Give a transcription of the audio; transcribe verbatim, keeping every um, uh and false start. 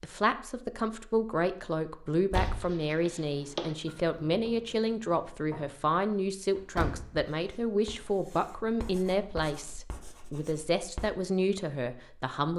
The flaps of the comfortable great cloak blew back from Mary's knees, and she felt many a chilling drop through her fine new silk trunks that made her wish for buckram in their place. With a zest that was new to her, the humble